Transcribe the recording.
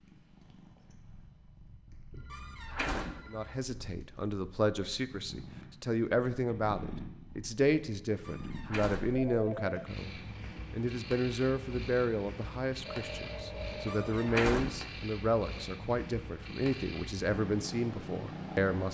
will not hesitate, under the pledge of secrecy, to tell you everything about it. Its date is different from that of any known catacomb, and it has been reserved for the burial of the highest Christians, so that the remains and the relics are quite different from anything which has ever been seen before.